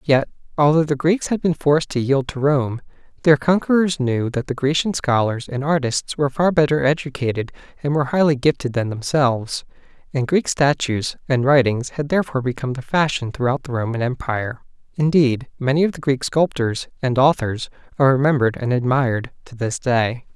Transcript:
Yet, although the Greeks had been forced to yield to Rome, their conquerors knew that the Grecian scholars and artists were far better educated and more highly gifted than themselves, and Greek statues and writings had therefore become the fashion throughout the Roman Empire. Indeed, many of the Greek sculptors and authors are remembered and admired to this day.